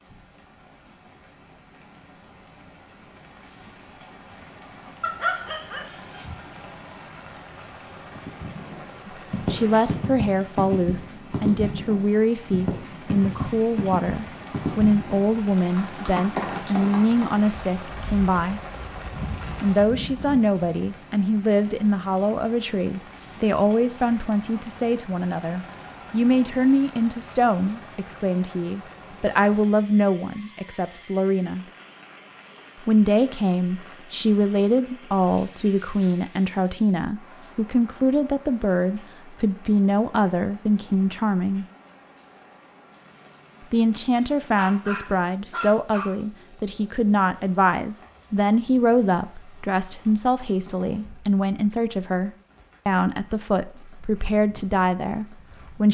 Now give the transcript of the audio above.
She let her hair fall loose and dipped her weary feet in the cool water when an old woman, bent and leaning on a stick, came by. And though she saw nobody, and he lived in the hollow of a tree, they always found plenty to say to one another. "You may turn me into stone," exclaimed he, "but I will love no one except Florina." When day came, she related all to the queen and Troutina, who concluded that the bird could be no other than King Charming. The enchanter found this bride so ugly that he could not advise. Then he rose up, dressed himself hastily, and went in search of her. Down at the foot, prepared to die there, when